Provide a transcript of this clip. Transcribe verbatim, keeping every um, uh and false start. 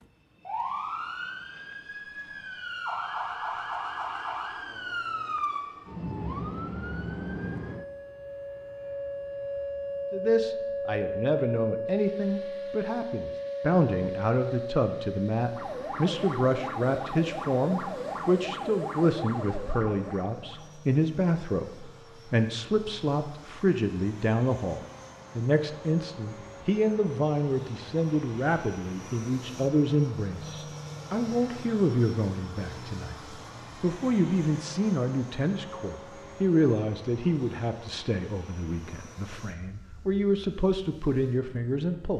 To this, I have never known anything but happiness. Bounding out of the tub to the mat, Mister Brush wrapped his form, which still glistened with pearly drops, in his bathrobe, and slip-slopped frigidly down the hall. The next instant, he and the vine were descended rapidly in each other's embrace. I won't hear of your going back tonight. Before you've even seen our new tennis court. He realized that he would have to stay over the weekend. The frame, where you were supposed to put in your fingers and pull.